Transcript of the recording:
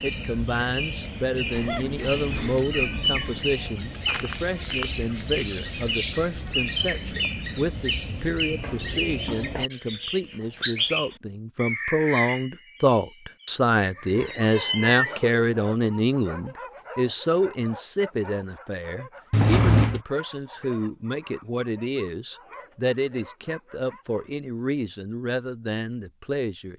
It combines, better than any other mode of composition, the freshness and vigor of the first conception with the superior precision and completeness resulting from prolonged thought. Society, as now carried on in England, is so insipid an affair, even to the persons who make it what it is, that it is kept up for any reason rather than the pleasure